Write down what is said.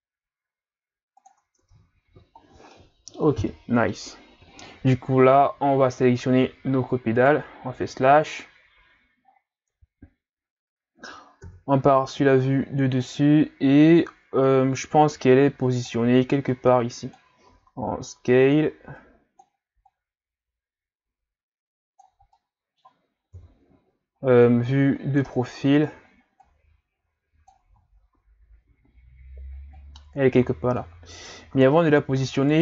Ok, nice. Du coup là, on va sélectionner nos copédales, on fait slash. On part sur la vue de dessus et je pense qu'elle est positionnée quelque part ici. En scale. Vue de profil. Elle est quelque part là. Mais avant de la positionner,